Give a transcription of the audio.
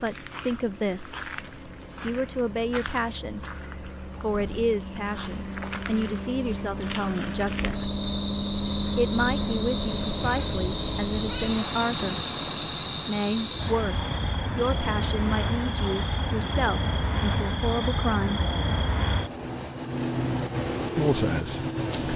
But think of this. If you were to obey your passion, for it is passion, and you deceive yourself in calling it justice, it might be with you precisely as it has been with Arthur. Nay, worse, your passion might lead you, yourself, into a horrible crime. Also has